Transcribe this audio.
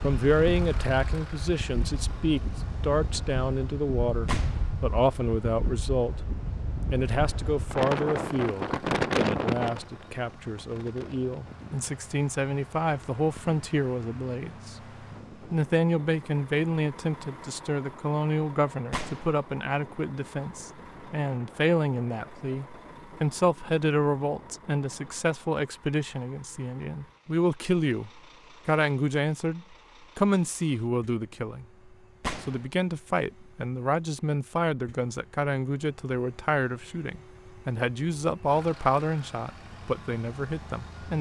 From varying attacking positions, its beak darts down into the water, but often without result, and it has to go farther afield, and at last it captures a little eel. In 1675, the whole frontier was ablaze. Nathaniel Bacon vainly attempted to stir the colonial governor to put up an adequate defense, and, failing in that plea, himself headed a revolt and a successful expedition against the Indians. "We will kill you," Karanguja answered. "Come and see who will do the killing." So they began to fight, and the Raja's men fired their guns at Karanguja till they were tired of shooting, and had used up all their powder and shot, but they never hit them.